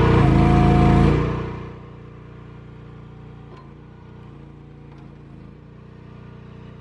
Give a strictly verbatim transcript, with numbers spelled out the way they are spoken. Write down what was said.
(no speech)